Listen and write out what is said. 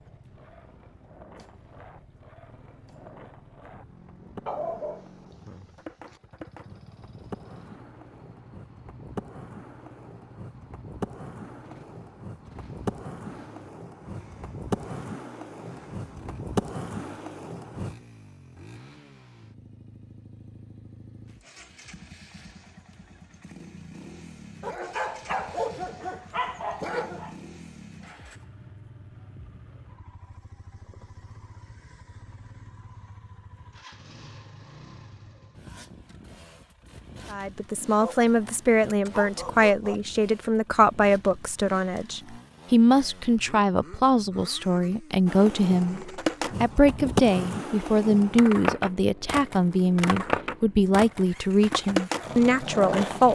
But the small flame of the spirit lamp burnt quietly, shaded from the cot by a book stood on edge. He must contrive a plausible story and go to him. At break of day, before the news of the attack on Viamede would be likely to reach him. Natural and false.